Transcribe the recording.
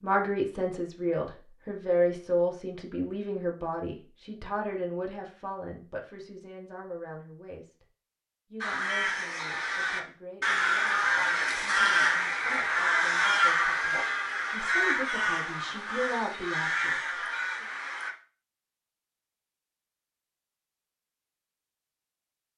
Marguerite's senses reeled. Her very soul seemed to be leaving her body. She tottered and would have fallen, but for Suzanne's arm around her waist. "You don't know, Suzanne, but that great and with some difficulty she blew out the action.